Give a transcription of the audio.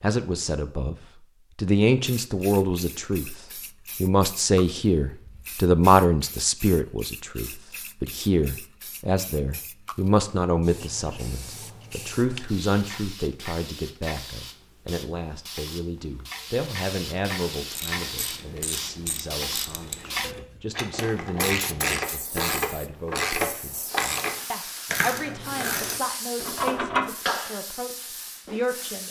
As it was said above, to the ancients the world was a truth. We must say here, to the moderns the spirit was a truth. But here, as there, we must not omit the supplement, the truth whose untruth they tried to get back of, and at last they really do. They'll have an admirable time of it when they receive zealous homage. Just observe the nation that is defended by devoted patriots. Yes, every time the flat-nosed face of the spectre approached, the urchin